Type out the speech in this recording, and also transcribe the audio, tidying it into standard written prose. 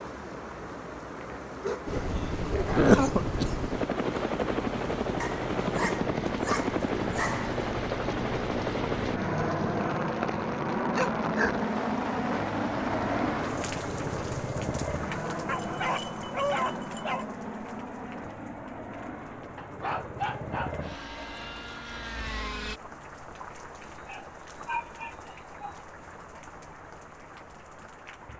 (no speech)